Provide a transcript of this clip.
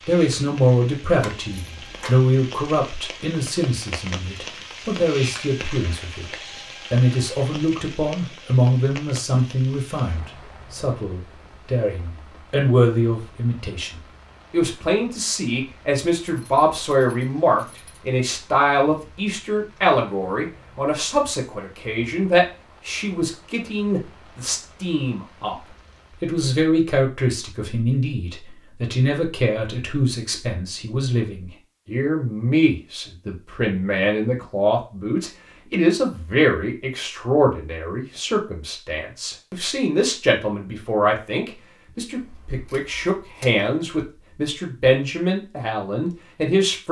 There is no moral depravity, no real corrupt inner cynicism in it, but there is the appearance of it, and it is often looked upon among them as something refined, subtle, daring, and worthy of imitation. It was plain to see, as Mr. Bob Sawyer remarked in a style of Eastern allegory on a subsequent occasion, that she was getting the steam up. It was very characteristic of him indeed, that he never cared at whose expense he was living. "Dear me," said the prim man in the cloth boots, "it is a very extraordinary circumstance. You've seen this gentleman before, I think." Mr. Pickwick shook hands with Mr. Benjamin Allen and his